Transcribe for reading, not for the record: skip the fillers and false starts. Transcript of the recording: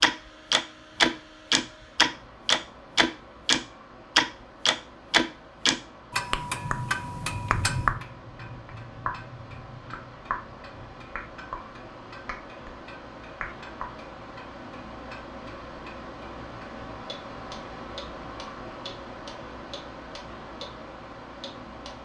(no speech)